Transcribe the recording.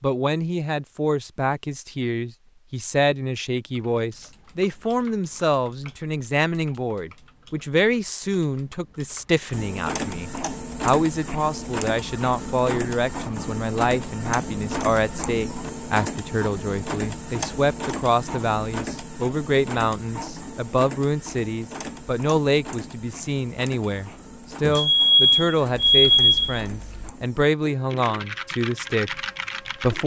But when he had forced back his tears, he said in a shaky voice: "They formed themselves into an examining board, which very soon took the stiffening out of me. How is it possible that I should not follow your directions when my life and happiness are at stake?" asked the turtle joyfully. They swept across the valleys, over great mountains, above ruined cities, but no lake was to be seen anywhere. Still, the turtle had faith in his friends, and bravely hung on to the stick. Before